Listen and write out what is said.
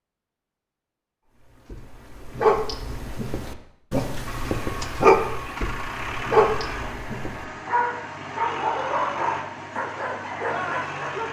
(no speech)